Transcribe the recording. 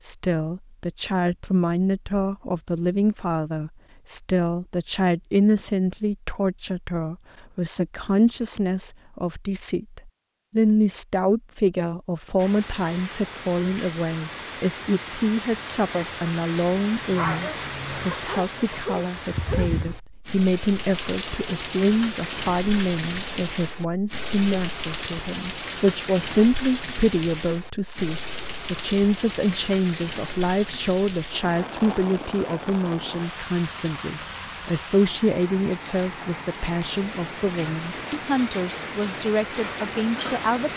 Still the child reminded her of the living father. Still the child innocently tortured her with the consciousness of deceit. Linley's stout figure of former times had fallen away, as if he had suffered under long illness. His healthy color had faded. He made an effort to assume the hearty manner that had once been natural to him, which was simply pitiable to see. The chances and changes of life show the child's mobility of emotion constantly, associating itself with the passion of the woman. Hunters was directed against the Albert